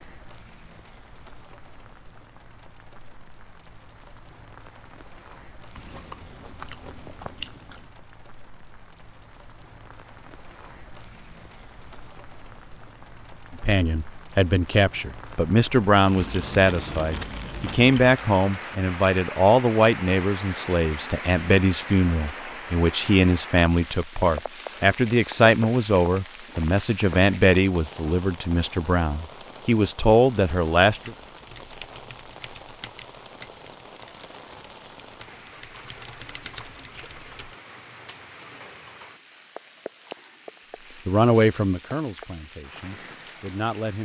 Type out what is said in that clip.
Companion had been captured, but Mr. Brown was dissatisfied. He came back home and invited all the white neighbors and slaves to Aunt Betty's funeral, in which he and his family took part. After the excitement was over, the message of Aunt Betty was delivered to Mr. Brown. He was told that her last to run away from the Colonel's plantation would not let him